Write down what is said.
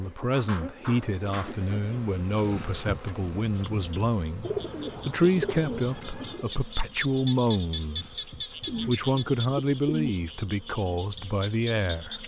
The present heated afternoon, when no perceptible wind was blowing, the trees kept up a perpetual moan, which one could hardly believe to be caused by the air.